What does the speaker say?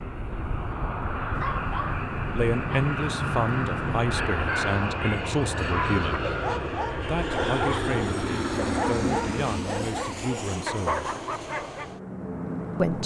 lay an endless fund of high spirits and inexhaustible humour. That rugged frame goes young and most exuberant soul. When